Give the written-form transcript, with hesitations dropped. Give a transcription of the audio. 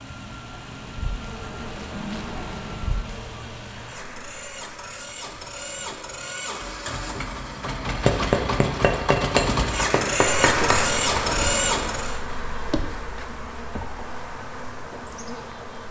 (no speech)